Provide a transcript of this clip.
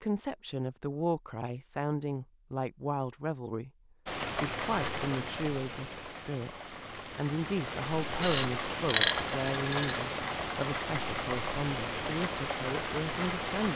conception of the war cry sounding like wild revelry is quite in the true Gothic spirit, and indeed the whole poem is full of the glaring English of a special correspondent, so if the poet weren't understanding